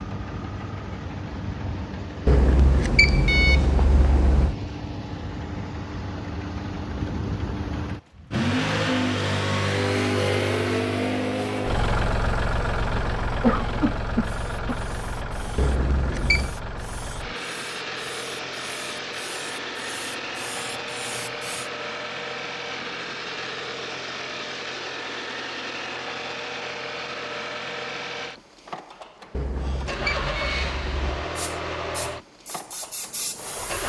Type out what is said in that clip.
(no speech)